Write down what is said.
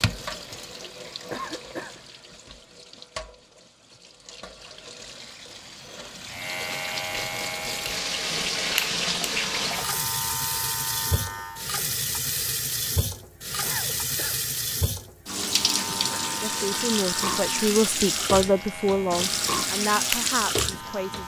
You'll notice which we will speak further before long, and that perhaps is quite as